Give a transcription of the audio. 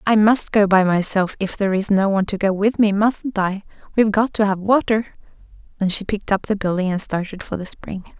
I must go by myself if there is no one to go with me, mustn't I? We've got to have water. And she picked up the billy and started for the spring.